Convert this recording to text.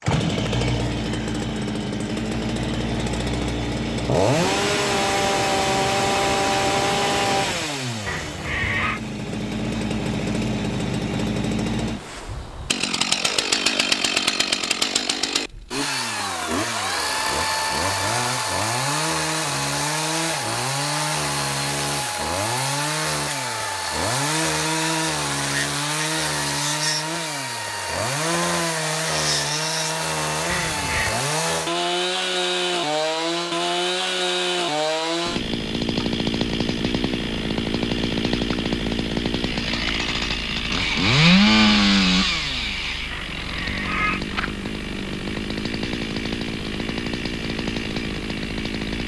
(no speech)